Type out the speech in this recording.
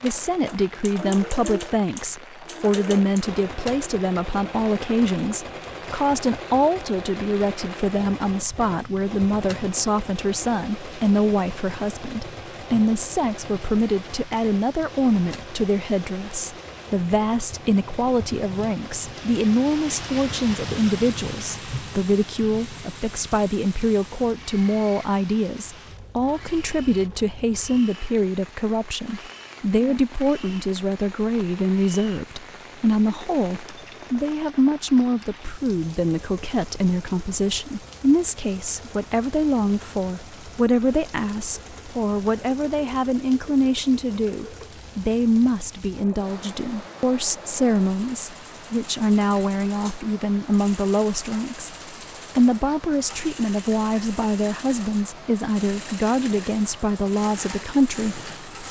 The Senate decreed them public thanks, ordered the men to give place to them upon all occasions, caused an altar to be erected for them on the spot where the mother had softened her son, and the wife her husband, and the sex were permitted to add another ornament to their headdress. The vast inequality of ranks, the enormous fortunes of individuals, the ridicule affixed by the imperial court to moral ideas, all contributed to hasten the period of corruption. Their deportment is rather grave and reserved, and on the whole they have much more of the prude than the coquette in their composition. In this case, whatever they long for, whatever they ask, or whatever they have an inclination to do, they must be indulged in. Coarse ceremonies, which are now wearing off even among the lowest ranks, and the barbarous treatment of wives by their husbands is either guarded against by the laws of the country,